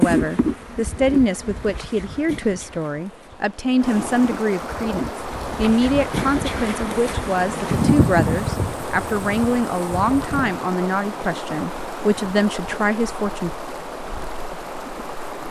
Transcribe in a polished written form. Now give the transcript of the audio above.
However, the steadiness with which he adhered to his story obtained him some degree of credence, the immediate consequence of which was that the two brothers, after wrangling a long time on the knotty question which of them should try his fortune